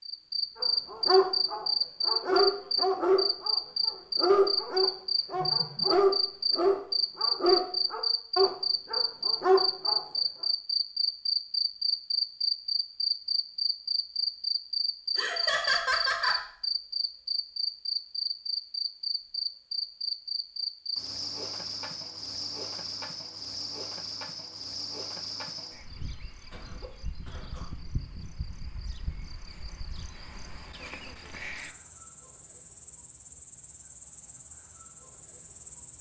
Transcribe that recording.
(no speech)